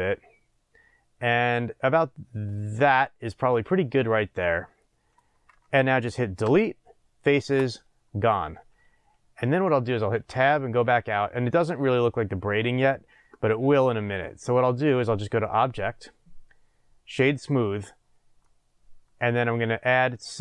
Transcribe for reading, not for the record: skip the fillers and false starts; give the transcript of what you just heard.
bit. And about that is probably pretty good right there. And now just hit delete, faces, gone. And then what I'll do is I'll hit tab and go back out, and it doesn't really look like the braiding yet, but it will in a minute. So what I'll do is I'll just go to Object, Shade Smooth, and then I'm going to add